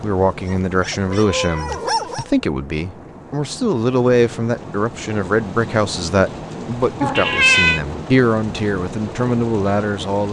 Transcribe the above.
We're walking in the direction of Lewisham. I think it would be. And we're still a little way from that eruption of red brick houses that... but you've doubtless seen them. Tier on tier with interminable ladders all